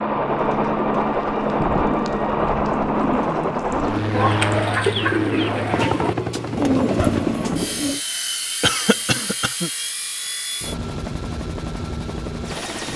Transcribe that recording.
(no speech)